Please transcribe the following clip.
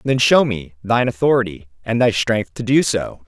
Then show me thine authority and thy strength to do so.